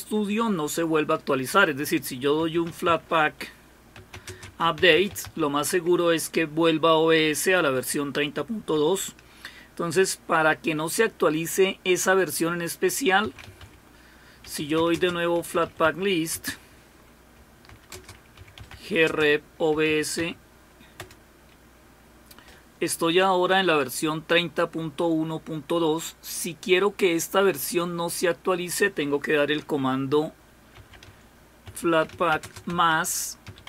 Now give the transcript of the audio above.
estudio no se vuelva a actualizar. Es decir, si yo doy un Flatpak update, lo más seguro es que vuelva OBS a la versión 30.2. Entonces, para que no se actualice esa versión en especial, si yo doy de nuevo Flatpak list grep OBS, estoy ahora en la versión 30.1.2. Si quiero que esta versión no se actualice, tengo que dar el comando flatpak más